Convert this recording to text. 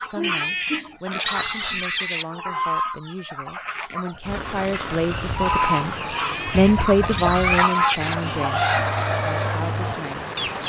Some nights, when the captains permitted a longer halt than usual, and when campfires blazed before the tents, men played the violin and sang and danced.